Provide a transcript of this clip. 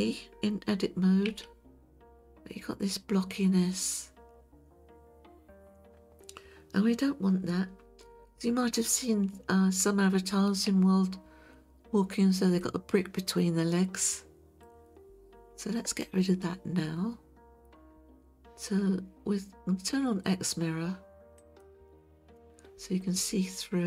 in edit mode, but you've got this blockiness, and we don't want that. You might have seen some avatars in World Walking, so they've got a brick between their legs. So let's get rid of that now. So we'll turn on X mirror so you can see through.